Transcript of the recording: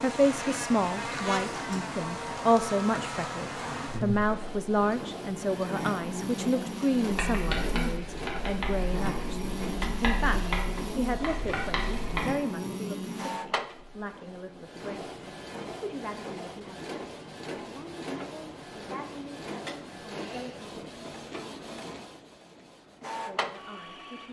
Her face was small, white and thin, also much freckled. Her mouth was large, and so were her eyes, which looked green in some light moods and grey in others. In fact, she had looked at 20, very much as she looked at 60, lacking a little of the brain. Would you rather be with you?